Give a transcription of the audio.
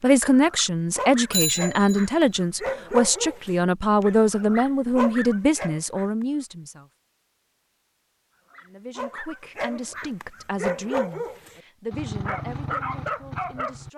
For his connections, education, and intelligence were strictly on a par with those of the men with whom he did business or amused himself. The vision quick and distinct as a dream, the vision of everything he had thought indestructible.